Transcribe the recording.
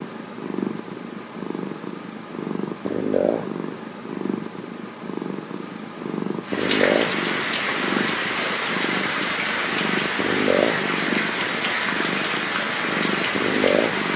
And